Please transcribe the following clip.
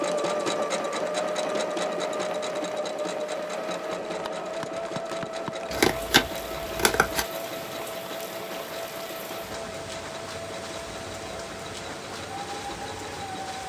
(no speech)